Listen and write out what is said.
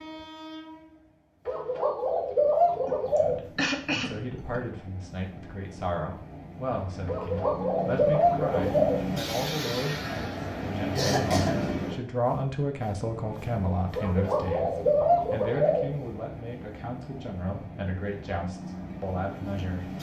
So he departed from this night with great sorrow. Well, said the king, let me provide that all the roads should draw unto a castle called Camelot in those days, and there the king would let make a council general and a great joust, all out of measure.